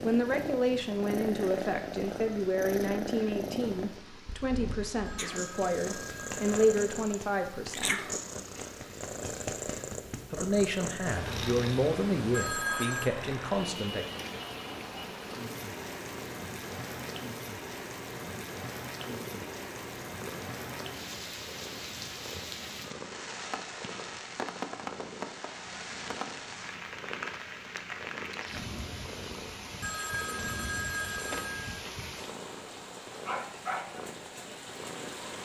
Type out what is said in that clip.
When the regulation went into effect in February 1918, 20% was required, and later 25%. But the nation had, during more than a year, been kept in constant